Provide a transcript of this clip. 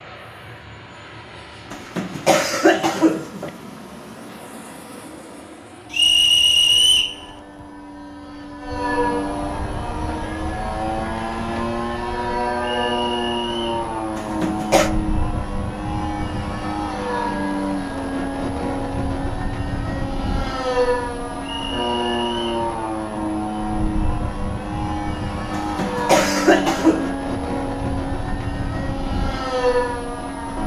(no speech)